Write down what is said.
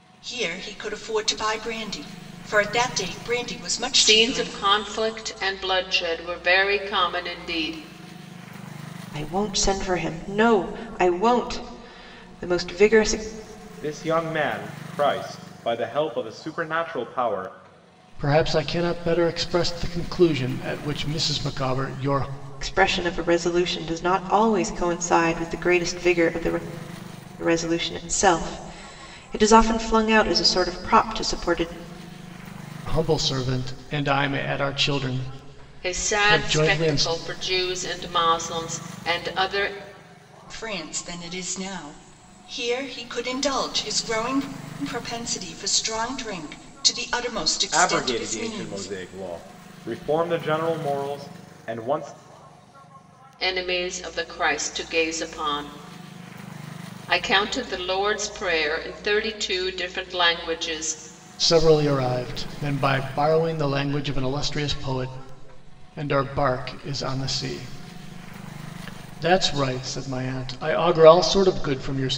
Here he could afford to buy brandy, for at that date brandy was much cheaper. Scenes of conflict and bloodshed were very common indeed. I won't send for him. No, I won't. The most vigorous... This young man, Christ, by the help of a supernatural power... Perhaps I cannot better express the conclusion at which Mrs. Micawber, your... expression of a resolution does not always coincide with the greatest vigor of the resolution itself. It is often flung out as a sort of prop to support it. Humble servant, and I may add our children. A sad spectacle for Jews and Moslems and other... France than it is now. Here he could indulge his growing propensity for strong drink to the uttermost extent of his means. Abrogated the ancient Mosaic law, reformed the general morals, and once... enemies of the Christ to gaze upon. I counted the Lord's Prayer in 32 different languages. Severally arrived, and by borrowing the language of an illustrious poet, and our bark is on the sea. That's right, said my aunt. I augur all sort of good from your